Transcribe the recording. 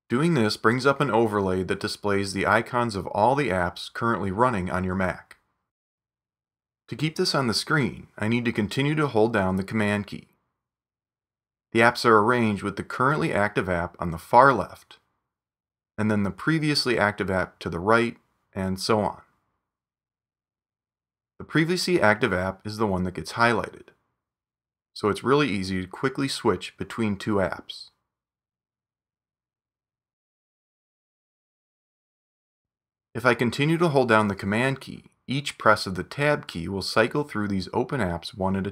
Doing this brings up an overlay that displays the icons of all the apps currently running on your Mac. To keep this on the screen, I need to continue to hold down the Command key. The apps are arranged with the currently active app on the far left, and then the previously active app to the right, and so on. The previously active app is the one that gets highlighted, so it's really easy to quickly switch between two apps. If I continue to hold down the Command key, each press of the Tab key will cycle through these open apps one at a